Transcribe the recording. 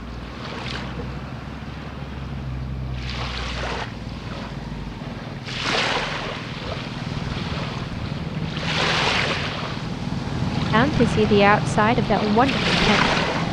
To see the outside of that wonderful tent.